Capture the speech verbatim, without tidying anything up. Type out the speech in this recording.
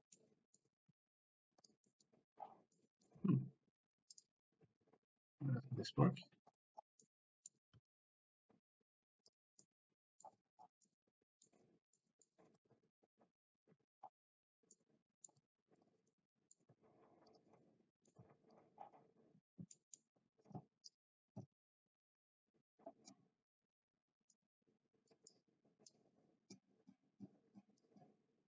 Hmm. Does this work?